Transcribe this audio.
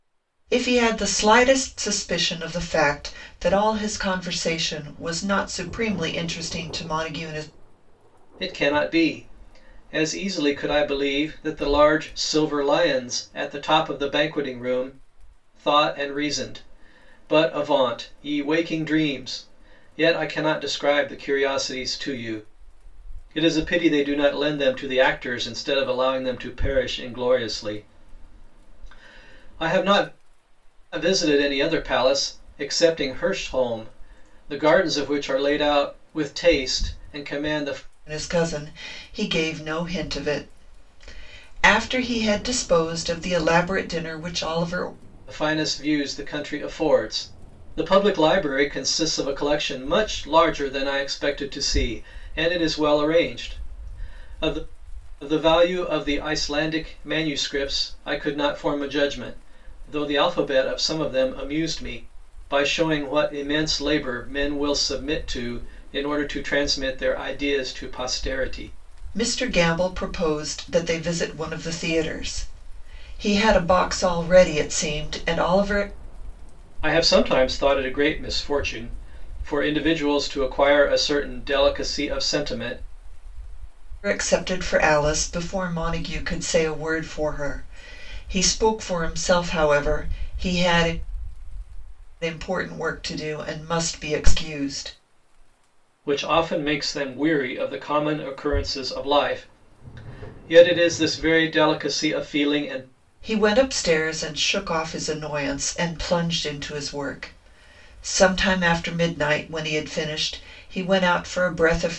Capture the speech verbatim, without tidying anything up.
If he had the slightest suspicion of the fact that all his conversation was not supremely interesting to Montague and his... It cannot be. As easily could I believe that the large silver lions at the top of the banqueting room thought and reasoned. But avaunt, ye waking dreams! Yet I cannot describe the curiosities to you. It is a pity they do not lend them to the actors instead of allowing them to perish ingloriously. I have not visited any other palace excepting Hirschholm, the gardens of which are laid out with taste and command the... His cousin, he gave no hint of it. After he had disposed of the elaborate dinner which Oliver... the finest views the country affords. The public library consists of a collection much larger than I expected to see, and it is well arranged. Of the, of the value of the Icelandic manuscripts I could not form a judgment, though the alphabet of some of them amused me, by showing what immense labor men will submit to in order to transmit their ideas to posterity. Mister Gamble proposed that they visit one of the theaters. He had a box all ready, it seemed, and Oliver... I have sometimes thought it a great misfortune for individuals to acquire a certain delicacy of sentiment. Accepted for Alice before Montague could say a word for her. He spoke for himself, however. He had important work to do and must be excused. Which often makes them weary of the common occurrences of life. Yet it is this very delicacy of feeling and... He went upstairs and shook off his annoyance and plunged into his work. Sometime after midnight, when he had finished, he went out for a breath of